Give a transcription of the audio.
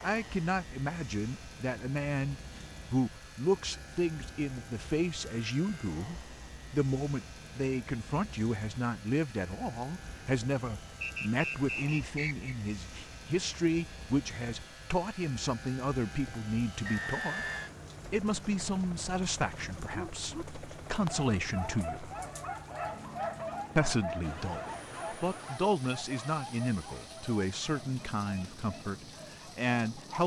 I cannot imagine that a man who looks things in the face as you do, the moment they confront you, has not lived at all, has never met with anything in his history which has taught him something other people need to be taught. It must be some satisfaction, perhaps, consolation to you. Peasantly dull. But dullness is not inimical to a certain kind of comfort and help.